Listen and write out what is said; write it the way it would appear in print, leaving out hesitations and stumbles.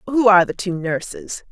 Who are the two nurses?